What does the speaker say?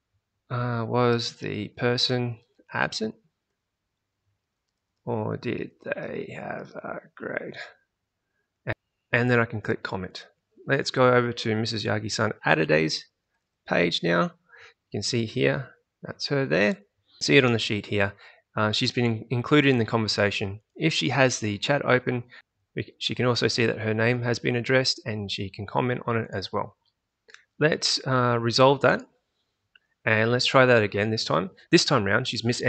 Was the person absent? Or did they have a grade? And then I can click comment. Let's go over to Mrs. Yagi-san Adaday's page now. You can see here, that's her there. See it on the sheet here. She's been included in the conversation. If she has the chat open, she can also see that her name has been addressed and she can comment on it as well. Let's resolve that and let's try that again this time. This time round, she's missed